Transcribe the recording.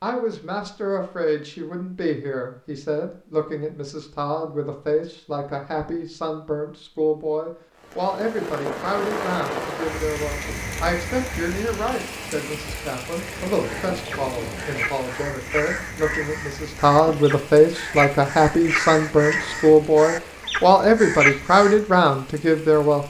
"I was master afraid she wouldn't be here," he said, looking at Mrs. Todd with a face like a happy, sunburnt schoolboy, while everybody crowded round to give their welcome. "I expect you're near right," said Mrs. Kaplan, a little crestfallen in apologetic way, looking at Mrs. Todd with a face like a happy, sunburnt schoolboy, while everybody crowded round to give their welcome.